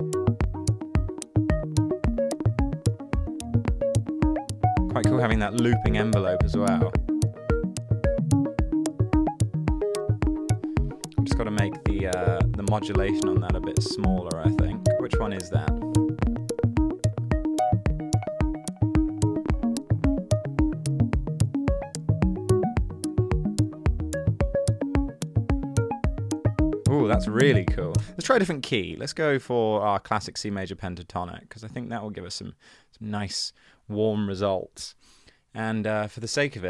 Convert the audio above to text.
Quite cool having that looping envelope as well. I've just got to make the modulation on that a bit smaller, I think. Which one is that? Ooh, that's really cool. Let's try a different key. Let's go for our classic C major pentatonic, because I think that will give us some nice warm results. And for the sake of it,